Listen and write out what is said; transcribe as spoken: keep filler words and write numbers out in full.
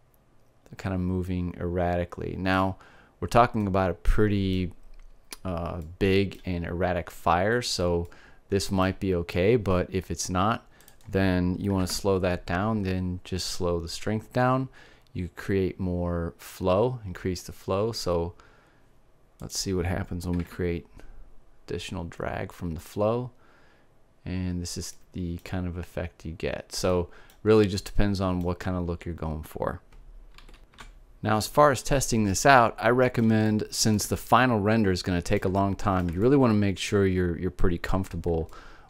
They're kind of moving erratically. Now, we're talking about a pretty uh, big and erratic fire, so this might be okay, but if it's not, then you want to slow that down. Then just slow the strength down. You create more flow, increase the flow. So let's see what happens when we create additional drag from the flow. And this is the kind of effect you get. So really just depends on what kind of look you're going for. Now, as far as testing this out, I recommend, since the final render is going to take a long time, you really want to make sure you're, you're pretty comfortable